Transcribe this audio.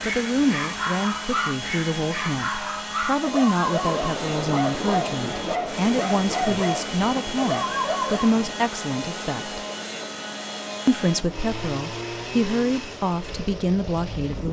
but the rumor ran quickly through the whole camp, probably not without Pepperrell's own encouragement, and at once produced not a panic, but the most excellent effect. In conference with Pepperrell, he hurried off to begin the blockade of